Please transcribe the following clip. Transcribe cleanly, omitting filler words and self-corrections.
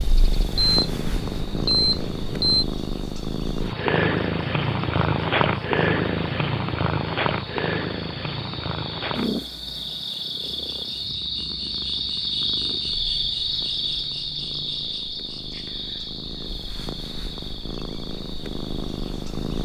(no speech)